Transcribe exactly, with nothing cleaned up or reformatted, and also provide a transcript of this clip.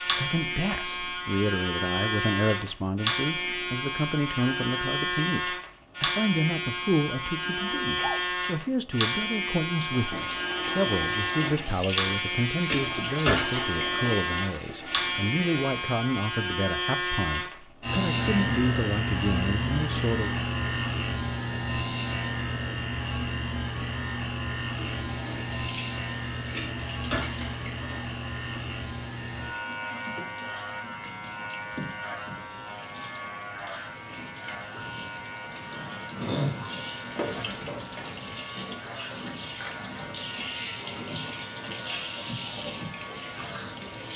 "Second best," reiterated I, with an air of despondency, as the company turned from the target to me. "I find you're not the fool I took you to be. So here's to a better acquaintance with you." Several received this palaver with a contemptuous but very appropriate curl of the nose, and Mealy White Cotton offered to bet a half pint that I couldn't leave the like again in any sort of